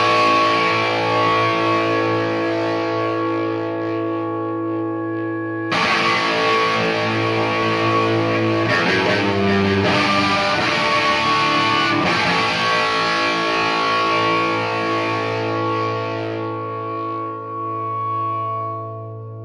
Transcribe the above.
(no speech)